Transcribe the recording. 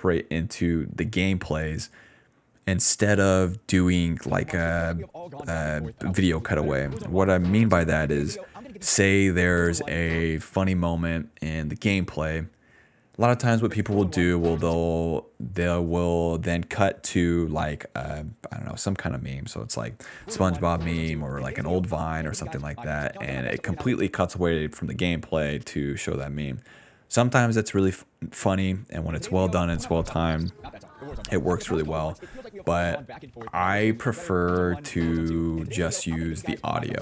incorporate into the gameplays instead of doing like a video cutaway. What I mean by that is, say there's a funny moment in the gameplay. A lot of times what people will do, they will then cut to like, I don't know, some kind of meme. So it's like SpongeBob meme or like an old Vine or something like that. And it completely cuts away from the gameplay to show that meme. Sometimes it's really funny, and when it's well done and it's well timed, it works really well. But I prefer to just use the audio.